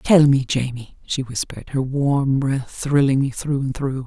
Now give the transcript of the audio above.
"Tell me, Jamie," she whispered, her warm breath thrilling me through and through.